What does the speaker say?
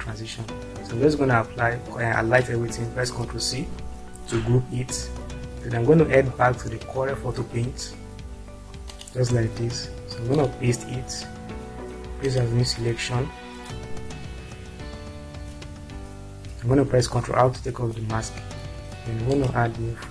transition. So I'm just going to apply, highlight everything, press Ctrl C to group it. Then I'm going to head back to the Corel Photo Paint, just like this. So I'm going to paste it, paste as new selection. I'm going to press Ctrl Alt to take off the mask. Then I'm going to add new